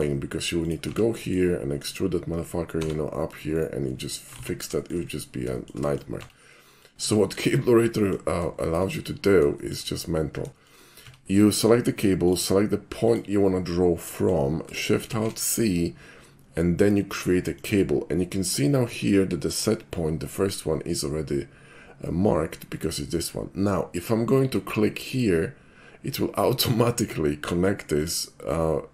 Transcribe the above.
because you will need to go here and extrude that motherfucker, you know, up here, and you just fix that. It would just be a nightmare. So what Cablerator allows you to do is just mental. You select the cable, select the point you want to draw from, Shift-Alt-C, and then you create a cable. And you can see now here that the set point, the first one, is already marked because it's this one. Now, if I'm going to click here, it will automatically connect this